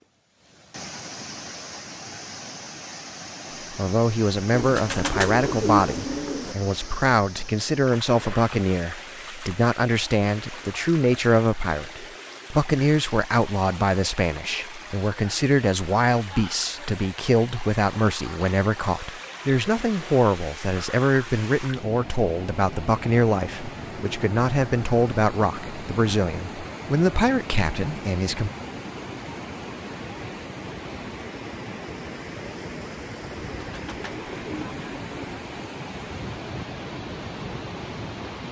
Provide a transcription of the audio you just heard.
Although he was a member of the piratical body and was proud to consider himself a buccaneer, did not understand the true nature of a pirate. Buccaneers were outlawed by the Spanish and were considered as wild beasts to be killed without mercy whenever caught. There's nothing horrible that has ever been written or told about the buccaneer life which could not have been told about Rock, the Brazilian. When the pirate captain and his